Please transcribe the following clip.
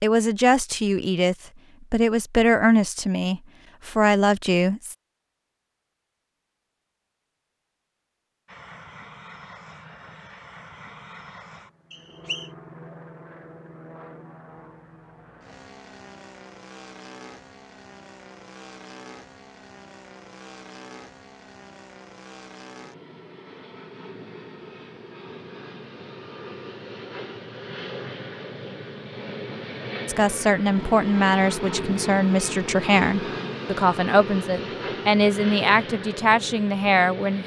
It was a jest to you, Edith, but it was bitter earnest to me, for I loved you. Discuss certain important matters which concern Mr. Treherne. The coffin opens it, and is in the act of detaching the hair when